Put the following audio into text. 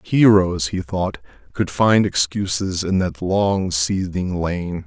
Heroes, he thought, could find excuses in that long, seething lane.